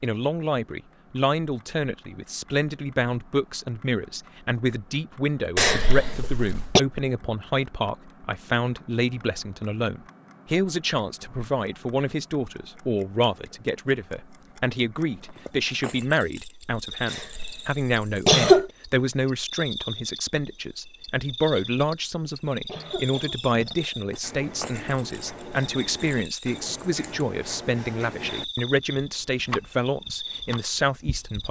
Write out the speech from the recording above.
in a long library, lined alternately with splendidly bound books and mirrors, and with a deep window at the breadth of the room opening upon Hyde Park, I found Lady Blessington alone. Here was a chance to provide for one of his daughters, or rather to get rid of her, and he agreed that she should be married out of hand. Having now no heir, there was no restraint on his expenditures, and he borrowed large sums of money in order to buy additional estates and houses, and to experience the exquisite joy of spending lavishly. In a regiment stationed at Valence, in the southeastern part